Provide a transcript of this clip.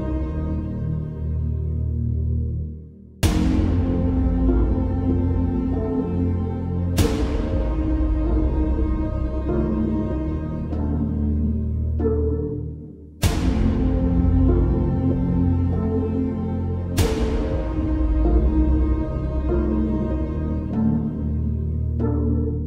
(no speech)